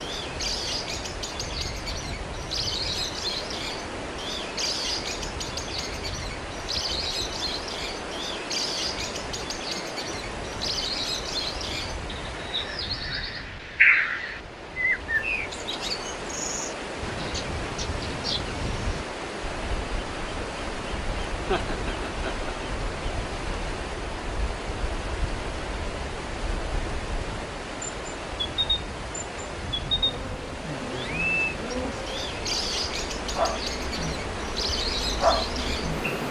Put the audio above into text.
(no speech)